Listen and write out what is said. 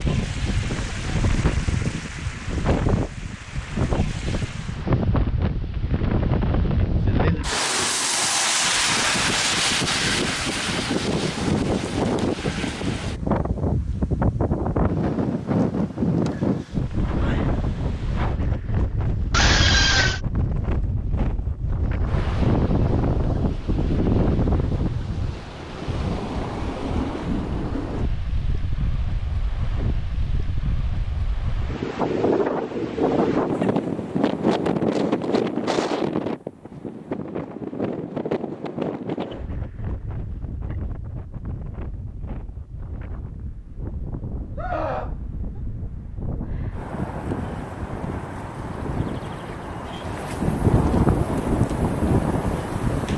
(no speech)